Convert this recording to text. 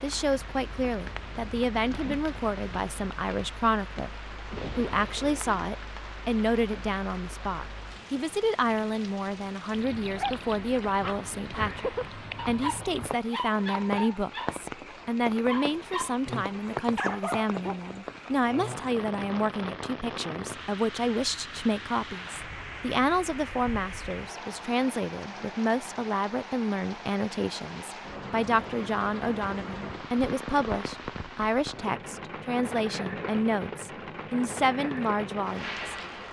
This shows quite clearly that the event had been recorded by some Irish chronicler, who actually saw it and noted it down on the spot. He visited Ireland more than 100 years before the arrival of St. Patrick, and he states that he found there many books, and that he remained for some time in the country examining them. Now, I must tell you that I am working at 2 pictures, of which I wished to make copies. The Annals of the Four Masters was translated with most elaborate and learned annotations by Dr. John O'Donovan, and it was published, Irish text, translation, and notes, in 7 large volumes.